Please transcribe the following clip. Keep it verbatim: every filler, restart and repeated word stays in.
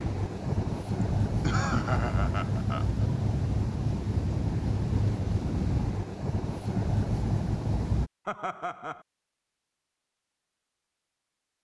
Ha ha ha ha!